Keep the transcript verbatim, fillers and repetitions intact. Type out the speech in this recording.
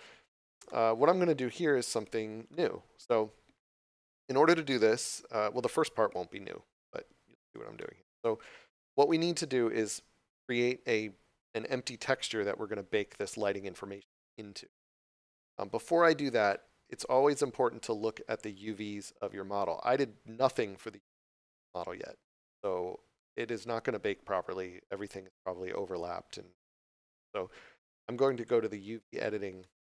Uh, what I'm going to do here is something new. So in order to do this, uh, well, the first part won't be new, but you'll see what I'm doing here. So what we need to do is create a an empty texture that we're going to bake this lighting information into. Um, before I do that, it's always important to look at the U Vs of your model. I did nothing for the model yet, so it is not going to bake properly. Everything is probably overlapped, and so I'm going to go to the U V editing